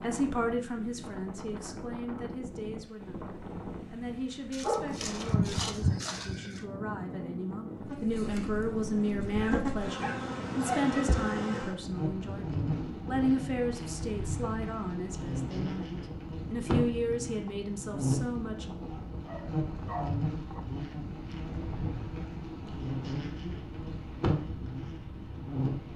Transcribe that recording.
As he parted from his friends, he exclaimed that his days were numbered, and that he should be expecting the orders for his execution to arrive at any moment. The new emperor was a mere man of pleasure, and spent his time in personal enjoyment, letting affairs of state slide on as best they might. In a few years, he had made himself so much